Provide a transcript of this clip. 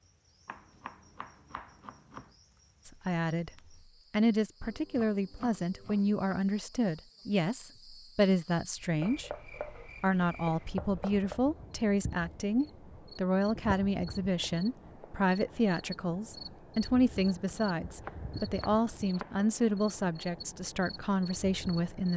I added, "and it is particularly pleasant when you are understood." "Yes, but is that strange? Are not all people beautiful? Terry's acting, the Royal Academy exhibition, private theatricals, and 20 things besides, but they all seemed unsuitable subjects to start conversation with in